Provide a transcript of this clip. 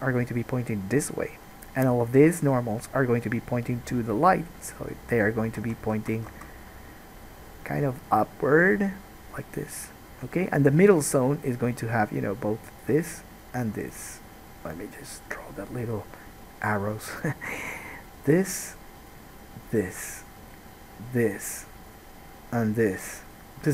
are going to be pointing this way, and all of these normals are going to be pointing to the light, so they are going to be pointing kind of upward like this. Okay, and the middle zone is going to have, you know, both this and this. Let me just draw that little arrows. this, and this.